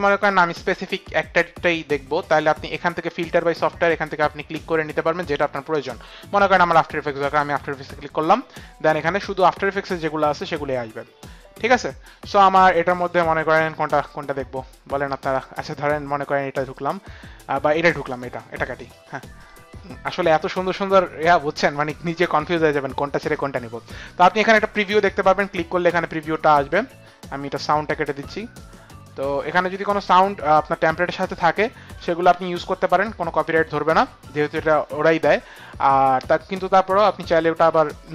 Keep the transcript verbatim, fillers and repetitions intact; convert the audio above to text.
মনে করেন আমি স্পেসিফিক একটাই দেখবো, তাহলে আপনি এখান থেকে ফিল্টার বাই সফটওয়্যার এখান থেকে আপনি ক্লিক করে নিতে পারবেন যেটা আপনার প্রয়োজন। মনে করেন আমার আফটার ইফেক্টস দরকার, আমি আফটার ইফেক্টসে ক্লিক করলাম, দেন এখানে শুধু আফটার ইফেক্টসে যেগুলো আছে সেগুলোই আসবে, ঠিক আছে। সো আমার এটার মধ্যে মনে করেন কোনটা কোনটা দেখবো বলেন আপনারা। আচ্ছা ধরেন মনে করেন এটা ঢুকলাম বা এটা ঢুকলাম, এটা এটা কাটি। হ্যাঁ আসলে এত সুন্দর সুন্দর ইয়া বুঝছেন, মানে নিজে কনফিউজ হয়ে যাবেন কোনটা ছেড়ে কোনটা নিব। তো আপনি এখানে একটা প্রিভিউ দেখতে পারবেন, ক্লিক করলে এখানে প্রিভিউটা আসবে। আমি এটা সাউন্ডটা কেটে দিচ্ছি। তো এখানে যদি কোনো সাউন্ড আপনার টেমপ্লেটের সাথে থাকে সেগুলো আপনি ইউজ করতে পারেন, কোনো কপিরাইট ধরবে না যেহেতু এটা ওরাই দেয়। আর তা কিন্তু তারপরেও আপনি চাইলে ওটা আবার